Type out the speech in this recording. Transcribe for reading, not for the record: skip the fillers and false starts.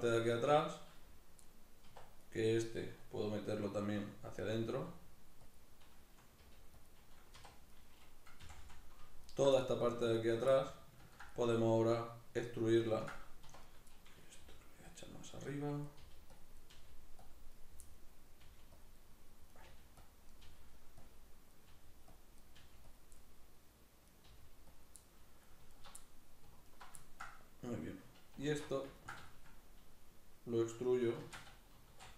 de aquí atrás, que este puedo meterlo también hacia adentro. Toda esta parte de aquí atrás podemos ahora extruirla. Esto lo voy a echar más arriba. Muy bien. Y esto lo extruyo